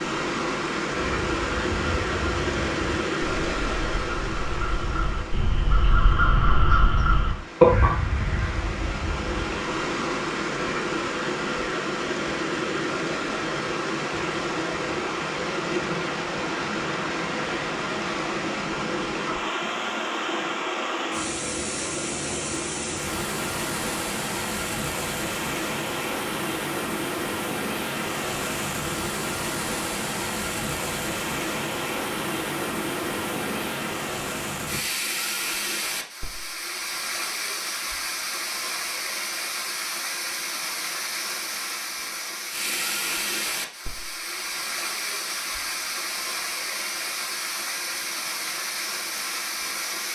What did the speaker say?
(no speech)